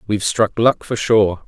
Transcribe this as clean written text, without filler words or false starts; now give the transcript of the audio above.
We've struck luck for sure.